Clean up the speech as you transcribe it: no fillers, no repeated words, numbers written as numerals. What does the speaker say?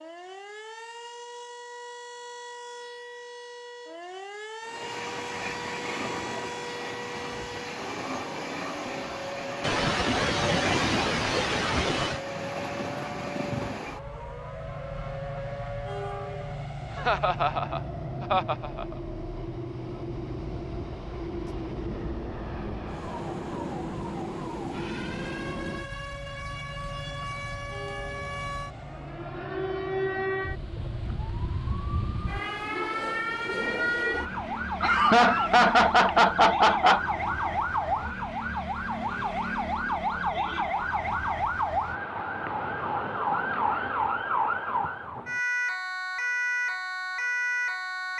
(no speech)